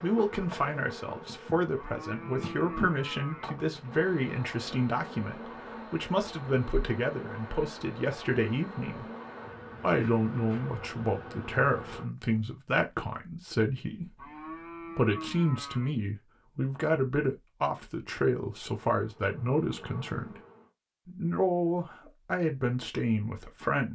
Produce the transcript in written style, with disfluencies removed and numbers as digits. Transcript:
We will confine ourselves, for the present, with your permission, to this very interesting document, which must have been put together and posted yesterday evening. I don't know much about the tariff and things of that kind, said he. But it seems to me we've got a bit off the trail so far as that note is concerned. No, I had been staying with a friend,